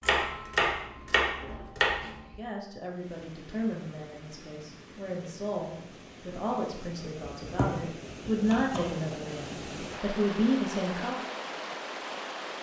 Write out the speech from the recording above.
Yes, to everybody determined then in this case, wherein the soul, with all its princely thoughts about it, would not take another man, but would be the same color.